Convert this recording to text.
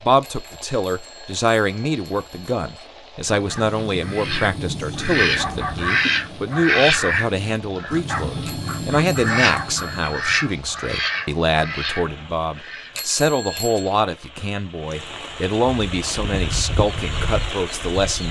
Bob took the tiller, desiring me to work the gun, as I was not only a more practiced artillerist than he, but knew also how to handle a breechloader, and I had the knack somehow of shooting straight. "Hey lad," retorted Bob, "settle the whole lot if you can, boy. It'll only be so many skulking cutthroats the less in